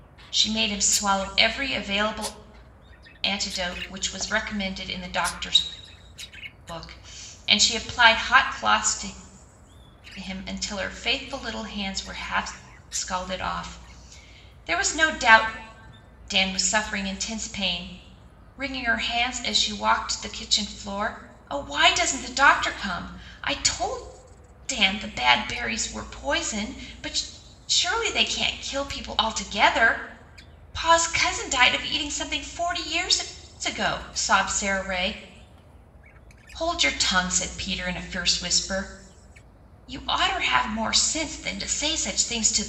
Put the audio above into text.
She made him swallow every available antidote which was recommended in the doctor's book, and she applied hot cloths to him until her faithful little hands were half scalded off. There was no doubt Dan was suffering intense pain. Wringing her hands as she walked to the kitchen floor, "Oh, why doesn't the doctor come? I told Dan the bad berries were poison, but surely they can't kill people altogether. Pa's cousin died of eating something 40 years ago," sobbed Sara Ray. "Hold your tongue," said Peter in a fierce whisper. "You oughter have more sense than to say such things to